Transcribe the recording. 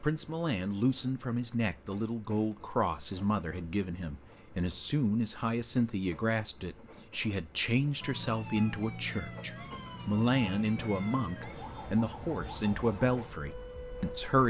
Prince Milan loosened from his neck the little gold cross his mother had given him, and as soon as Hyacinthia grasped it, she had changed herself into a church, Milan into a monk, and the horse into a belfry.